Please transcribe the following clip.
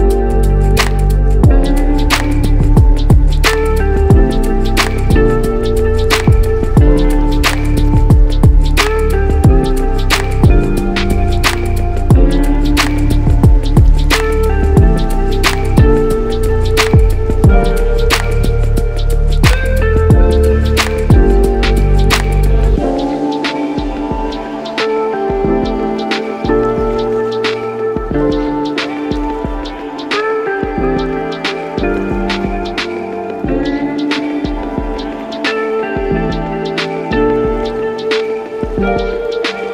(no speech)